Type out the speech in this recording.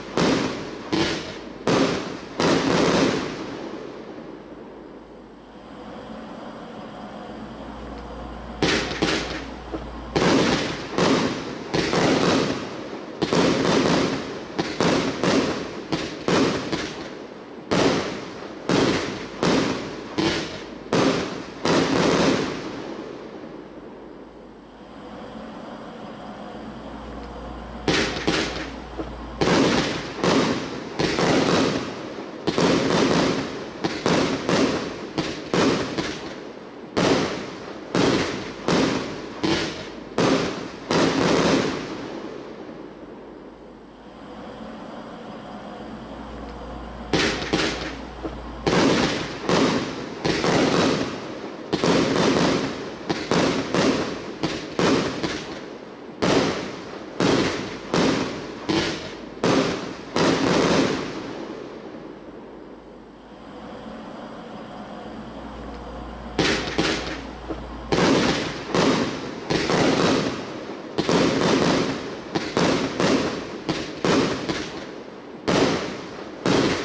(no speech)